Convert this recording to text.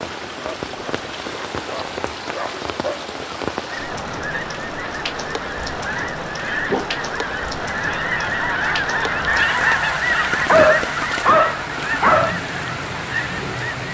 (no speech)